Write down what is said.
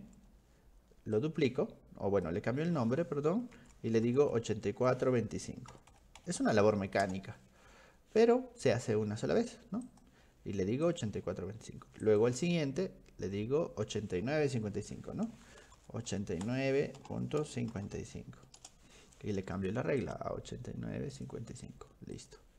lo duplico, o bueno, le cambio el nombre, perdón, y le digo 8425. Es una labor mecánica, pero se hace una sola vez, ¿no? Y le digo 8425. Luego el siguiente le digo 8955, ¿no? 89.55. Y le cambio la regla a 89.55. Listo.